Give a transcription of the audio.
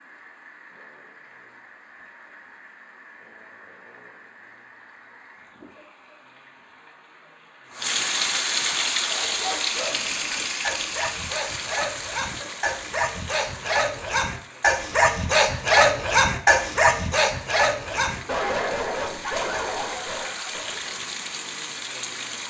(no speech)